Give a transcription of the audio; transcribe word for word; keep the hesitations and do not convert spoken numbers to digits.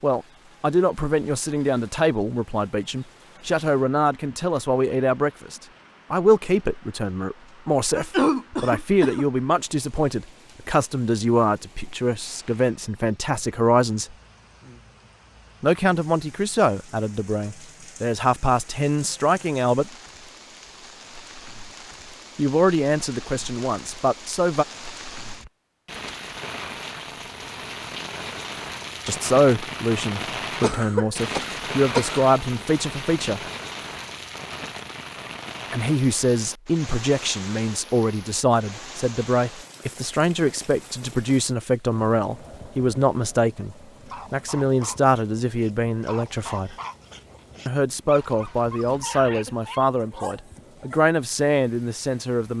"Well, I do not prevent your sitting down to table," replied Beauchamp. "Chateau Renard can tell us while we eat our breakfast." "I will keep it," returned Mer Morcerf, "but I fear that you will be much disappointed, accustomed as you are to picturesque events and fantastic horizons." "No Count of Monte Cristo," added Debray. "There's half past ten striking, Albert." "You've already answered the question once, but so va- "Just so, Lucien," returned Morcerf. "You have described him feature for feature. And he who says, 'in projection,' means already decided," said Debray. If the stranger expected to produce an effect on Morel, he was not mistaken. Maximilian started as if he had been electrified. "I heard spoke of by the old sailors my father employed. A grain of sand in the centre of the